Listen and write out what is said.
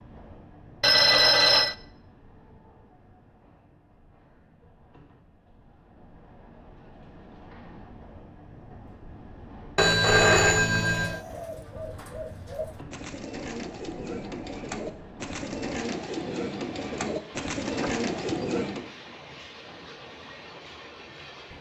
(no speech)